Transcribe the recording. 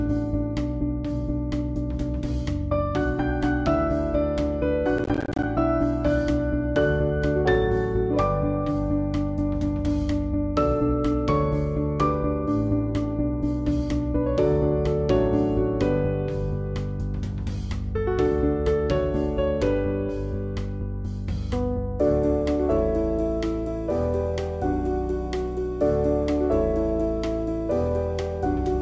(no speech)